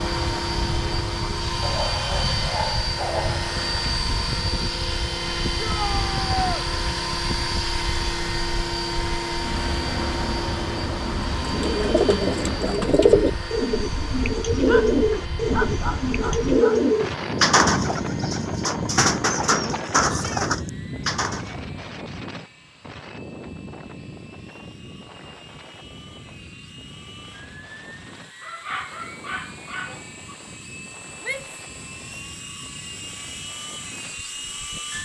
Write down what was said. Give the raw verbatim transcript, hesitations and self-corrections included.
(no speech)